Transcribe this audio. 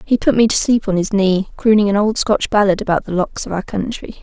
He put me to sleep on his knee, crooning an old Scotch ballad about the lochs of our country.